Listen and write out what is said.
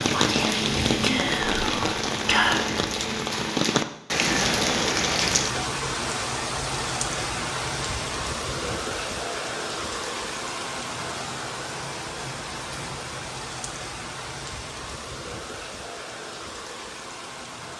(no speech)